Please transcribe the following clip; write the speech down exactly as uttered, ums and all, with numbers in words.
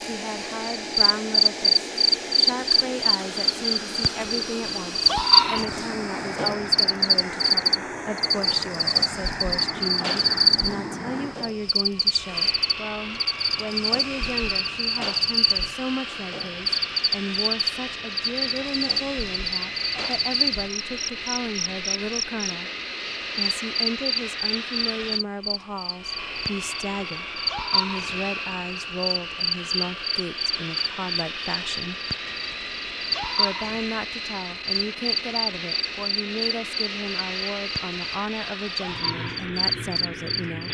He had hard, brown little fists, sharp gray eyes that seemed to see everything at once, and a tongue that was always getting her into trouble. Of course you are, said Forrest genially, and I'll tell you how you're going to show it. Well, when Lloyd was younger, he had a temper so much like his, and wore such a dear little Napoleon hat that everybody took to calling her the Little Colonel. As he entered his unfamiliar marble halls, he staggered, and his red eyes rolled and his mouth gaped in a cod-like fashion. We're bound not to tell, and you can't get out of it, for he made us give him our award on the honor of a gentleman, and that settles it, you know.